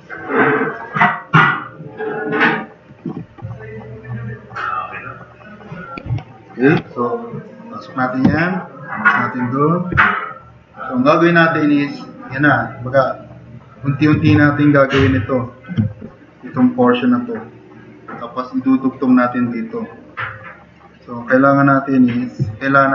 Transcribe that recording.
Okay, so pasok natin yan. Pasok natin doon. So ang gagawin natin is, yan na, baga unti-unti natin gagawin ito. Itong portion na to. Tapos idudugtong natin dito. So kailangan natin is,